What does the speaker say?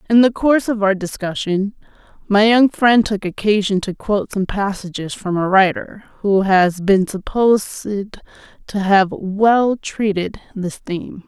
In the course of our discussion, my young friend took occasion to quote some passages from a writer who has been supposed to have well treated this theme.